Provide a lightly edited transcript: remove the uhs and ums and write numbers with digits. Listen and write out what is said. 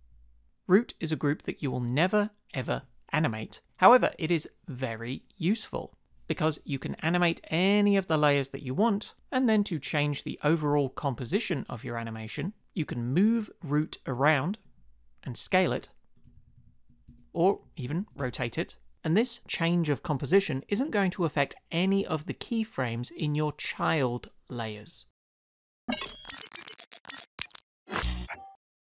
Root is a group that you will never, ever animate. However, it is very useful because you can animate any of the layers that you want, and then to change the overall composition of your animation, you can move root around and scale it, or even rotate it. And this change of composition isn't going to affect any of the keyframes in your child layers.